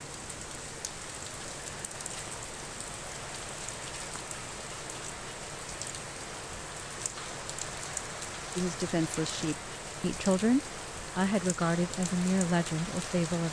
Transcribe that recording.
These defenseless sheep, 8 children, I had regarded as a mere legend or fable of